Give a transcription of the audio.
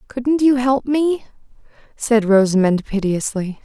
"Couldn't you help me?" said Rosamond piteously.